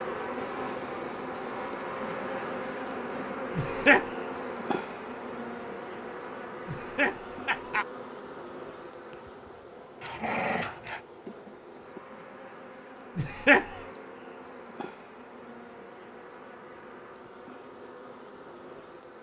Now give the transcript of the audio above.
(no speech)